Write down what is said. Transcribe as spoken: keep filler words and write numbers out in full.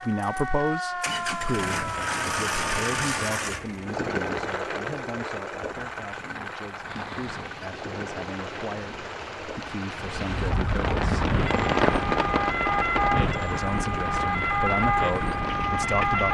We now propose to prove that he has prepared himself with the means of doing so, and had done so after a fashion which is conclusive as to his having acquired the key for some guilty purpose. At his own suggestion, but on the code, it's talked about